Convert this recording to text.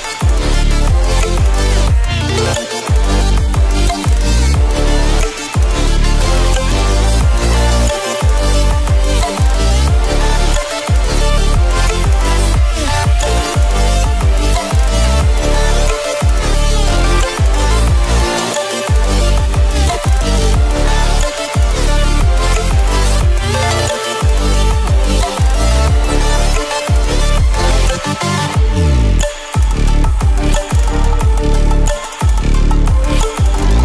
(no speech)